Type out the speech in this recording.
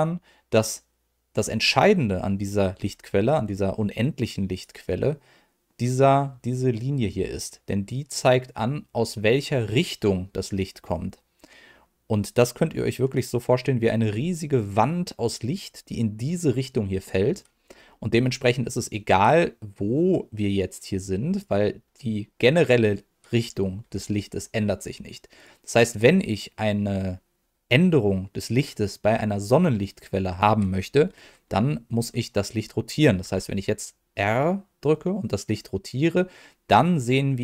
dass das Entscheidende an dieser Lichtquelle, an dieser unendlichen Lichtquelle, diese Linie hier ist. Denn die zeigt an, aus welcher Richtung das Licht kommt. Und das könnt ihr euch wirklich so vorstellen wie eine riesige Wand aus Licht, die in diese Richtung hier fällt. Und dementsprechend ist es egal, wo wir jetzt hier sind, weil die generelle Richtung des Lichtes ändert sich nicht. Das heißt, wenn ich eine Änderung des Lichtes bei einer Sonnenlichtquelle haben möchte, dann muss ich das Licht rotieren. Das heißt, wenn ich jetzt R drücke und das Licht rotiere, dann sehen wir